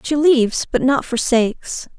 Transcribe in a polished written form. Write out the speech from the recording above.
She leaves, but not forsakes.